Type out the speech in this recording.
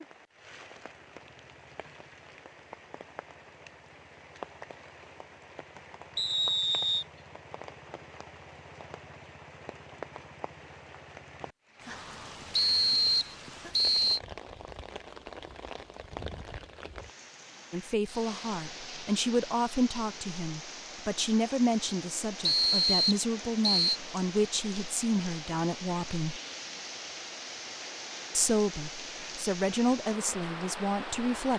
And faithful of heart, and she would often talk to him, but she never mentioned the subject of that miserable night on which he had seen her down at Wapping. Sober, Sir Reginald Eversley was wont to reflect